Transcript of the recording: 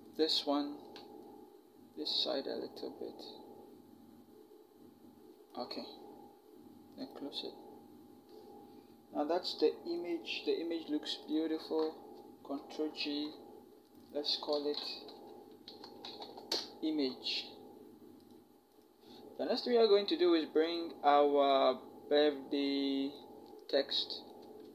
this one, this side a little bit. Okay, then close it. Now that's the image. The image looks beautiful. Ctrl G, let's call it image. The next thing we are going to do is bring our birthday text